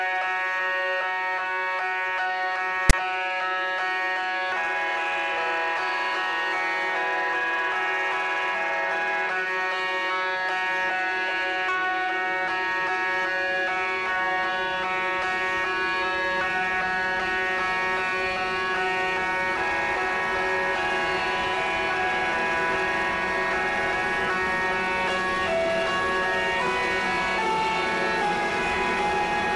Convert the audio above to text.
(no speech)